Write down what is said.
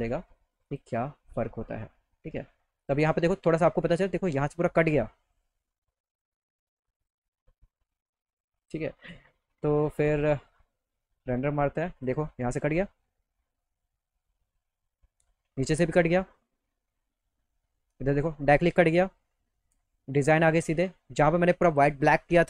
देगा कि क्या फ़र्क होता है। ठीक है, तब यहाँ पे देखो थोड़ा सा आपको पता चले, देखो यहाँ से पूरा कट गया। ठीक है, तो फिर रेंडर मारते हैं, देखो यहाँ से कट गया, नीचे से भी कट गया, इधर देखो डायरेक्टली कट गया, डिज़ाइन आगे सीधे। जहाँ पे मैंने पूरा वाइट ब्लैक किया